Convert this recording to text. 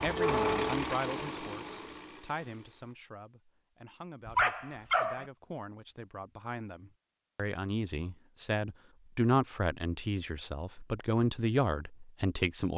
Every morning, unbridled his horse, tied him to some shrub, and hung about his neck a bag of corn which they brought behind them. Very uneasy, said, "Do not fret and tease yourself, but go into the yard, and take some